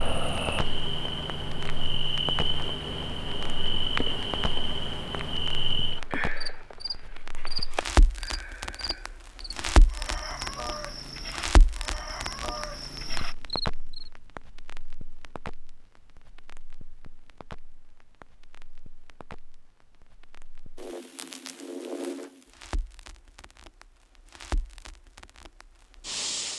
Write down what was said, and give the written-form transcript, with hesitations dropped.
(no speech)